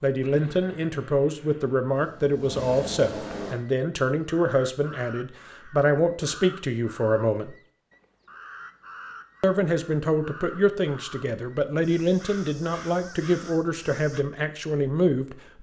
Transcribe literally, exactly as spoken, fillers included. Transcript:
Lady Linton interposed with the remark that it was all settled, and then, turning to her husband, added, "But I want to speak to you for a moment." The servant has been told to put your things together, but Lady Linton did not like to give orders to have them actually moved